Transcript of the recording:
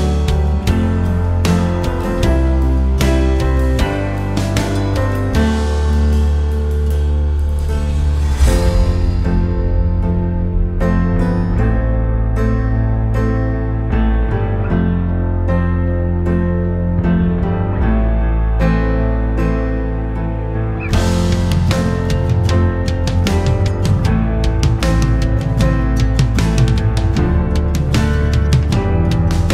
(no speech)